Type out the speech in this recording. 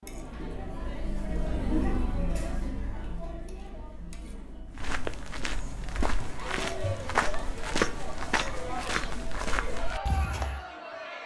(no speech)